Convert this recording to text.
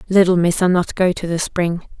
Little Miss will not go to the spring.